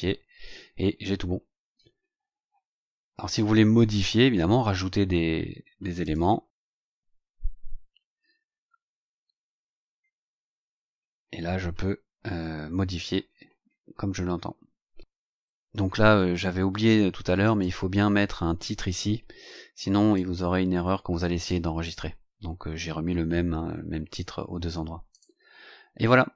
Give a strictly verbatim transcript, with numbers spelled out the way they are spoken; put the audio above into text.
Ok, et j'ai tout bon. Alors si vous voulez modifier, évidemment, rajouter des, des éléments. Et là, je peux euh, modifier comme je l'entends. Donc là, euh, j'avais oublié tout à l'heure, mais il faut bien mettre un titre ici. Sinon, il vous aurez une erreur quand vous allez essayer d'enregistrer. Donc euh, j'ai remis le même, euh, même titre aux deux endroits. Et voilà.